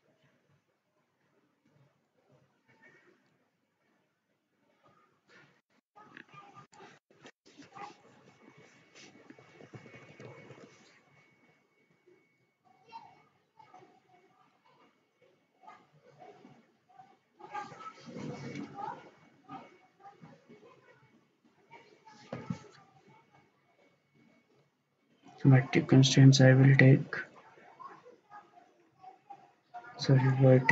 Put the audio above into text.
Symmetric constraints I will take. Sorry, vertical